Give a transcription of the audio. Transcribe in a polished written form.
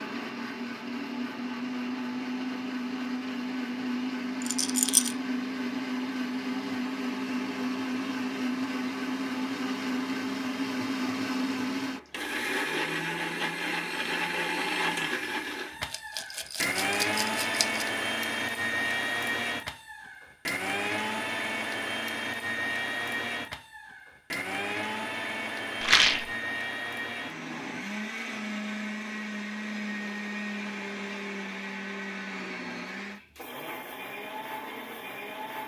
(no speech)